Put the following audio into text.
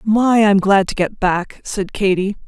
"My, I'm glad to get back," said Katy.